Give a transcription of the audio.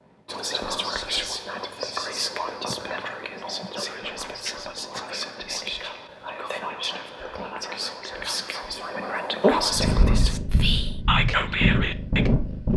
I go be a